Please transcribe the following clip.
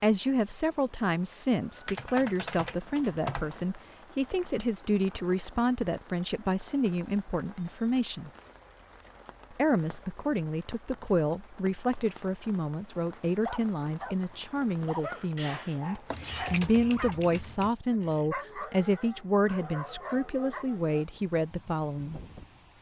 As you have several times since declared yourself the friend of that person, he thinks it his duty to respond to that friendship by sending you important information." Aramis accordingly took the quill, reflected for a few moments, wrote 8 or 10 lines in a charming little female hand, and then, with a voice soft and low, as if each word had been scrupulously weighed, he read the following: